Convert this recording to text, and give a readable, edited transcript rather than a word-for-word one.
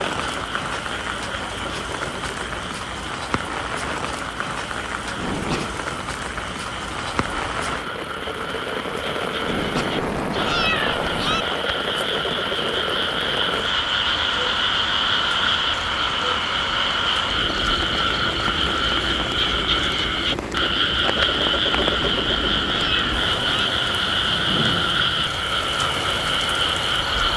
(no speech)